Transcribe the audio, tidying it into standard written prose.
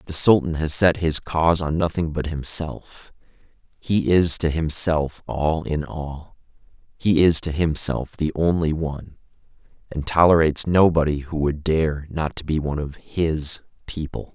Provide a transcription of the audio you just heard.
The Sultan has set his cause on nothing but himself. He is to himself all in all. He is to himself the only one, and tolerates nobody who would dare not to be one of his people.